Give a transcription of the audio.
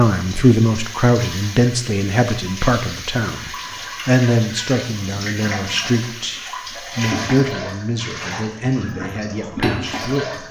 time through the most crowded and densely inhabited part of the town, and then striking down a narrow street made dirty and miserable than any they had yet passed through.